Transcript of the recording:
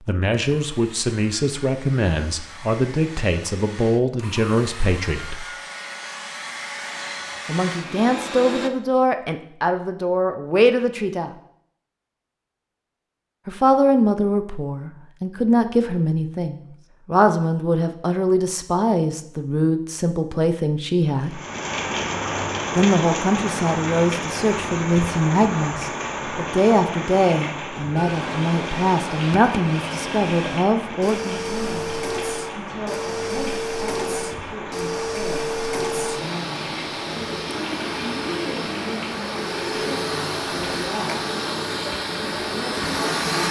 The measures which Sunesis recommends are the dictates of a bold and generous patriot. The monkey danced over to the door and out of the door, away to the treetop. Her father and mother were poor and could not give her many things. Rosamond would have utterly despised the rude, simple plaything she had. Then the whole countryside arose to search for the missing Agnes, but day after day, and night after night passed, and nothing was discovered of or concealed.